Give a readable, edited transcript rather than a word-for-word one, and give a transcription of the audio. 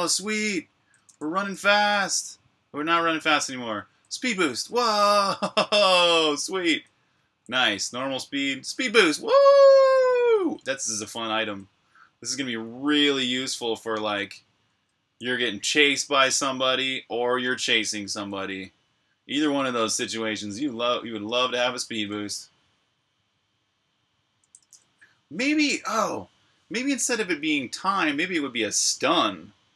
Oh, sweet. We're running fast. We're not running fast anymore. Speed boost. Whoa, sweet. Nice. Normal speed. Speed boost. Woo! This is a fun item. This is going to be really useful for, like, you're getting chased by somebody or you're chasing somebody. Either one of those situations, you would love to have a speed boost. Maybe, maybe instead of it being time, maybe it would be a stun.